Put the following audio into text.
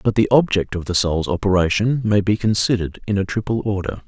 but the object of the soul's operation may be considered in a triple order.